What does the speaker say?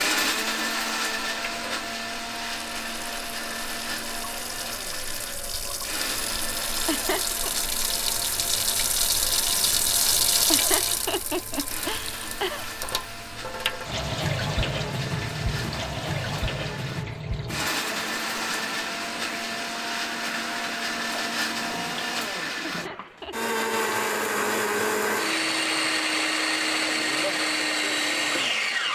(no speech)